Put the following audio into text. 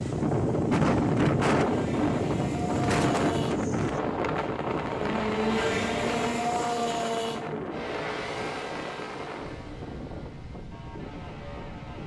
(no speech)